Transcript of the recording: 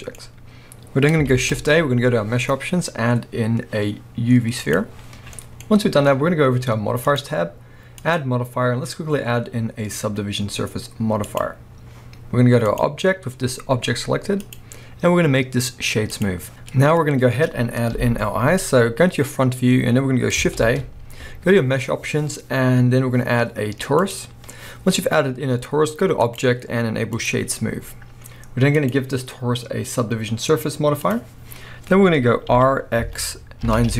objects. We're then going to go Shift A, we're going to go to our mesh options and in a UV sphere. Once we've done that, we're going to go over to our modifiers tab, add modifier, and let's quickly add in a subdivision surface modifier. We're going to go to our object with this object selected, and we're going to make this shade smooth. Now we're going to go ahead and add in our eyes. So go into your front view, and then we're going to go Shift A, go to your mesh options, and then we're going to add a torus. Once you've added in a torus, go to object and enable shade smooth. We're then going to give this torus a subdivision surface modifier. Then we're going to go RX90